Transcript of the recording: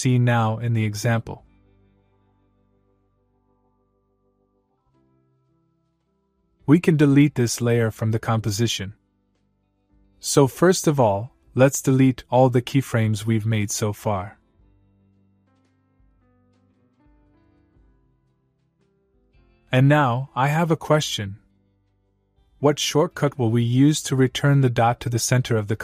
See now in the example. We can delete this layer from the composition. So first of all, let's delete all the keyframes we've made so far. And now, I have a question. What shortcut will we use to return the dot to the center of the